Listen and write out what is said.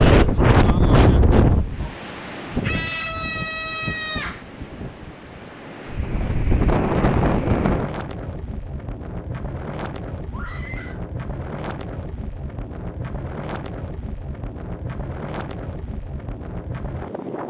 (no speech)